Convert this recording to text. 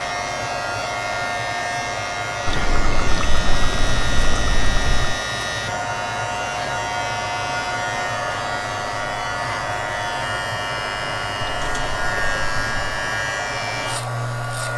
(no speech)